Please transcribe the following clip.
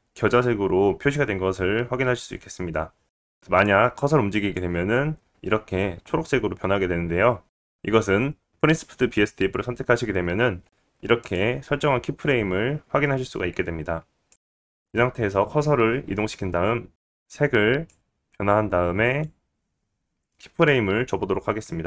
겨자색으로 표시가 된 것을 확인하실 수 있겠습니다. 만약 커서를 움직이게 되면은 이렇게 초록색으로 변하게 되는데요. 이것은 프린스프트 BSDF를 선택하시게 되면은 이렇게 설정한 키프레임을 확인하실 수가 있게 됩니다. 이 상태에서 커서를 이동시킨 다음 색을 변화한 다음에 키프레임을 줘보도록 하겠습니다.